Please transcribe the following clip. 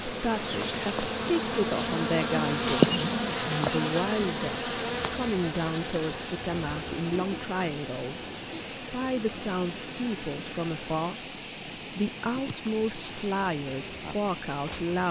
That's ticket on their guidebook. And the wild ducks, coming down towards the Camargue in long triangles, spy the town's steeples from afar. The outmost flyers squawk out loud.